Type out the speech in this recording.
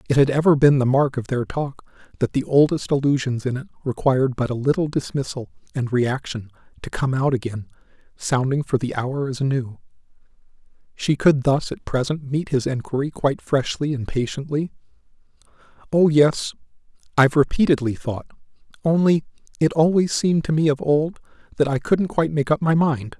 It had ever been the mark of their talk that the oldest illusions in it required but a little dismissal and reaction to come out again, sounding for the hour as new. She could thus at present meet his enquiry quite freshly and patiently. "Oh, yes, I've repeatedly thought, only it always seemed to me of old that I couldn't quite make up my mind.